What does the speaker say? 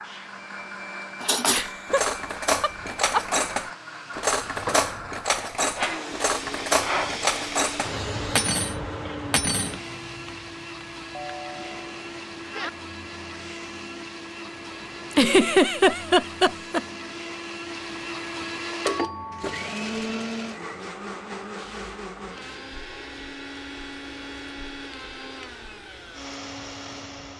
(no speech)